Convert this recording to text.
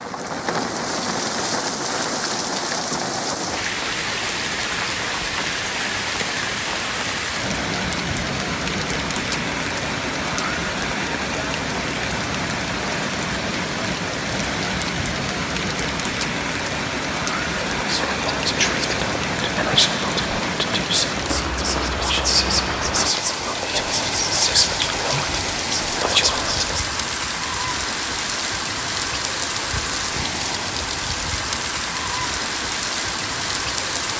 So I want to treat the wound, and I shall not want to do so. By choice.